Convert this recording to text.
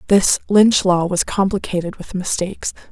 This Lynch Law was complicated with mistakes,